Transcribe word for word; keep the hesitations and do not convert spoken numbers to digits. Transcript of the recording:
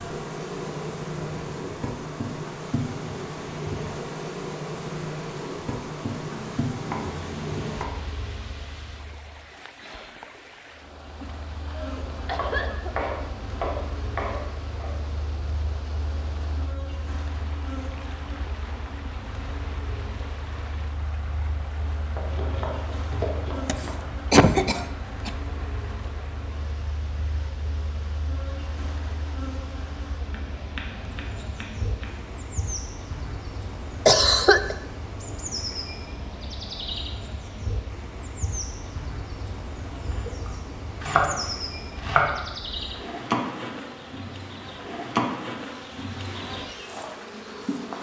(no speech)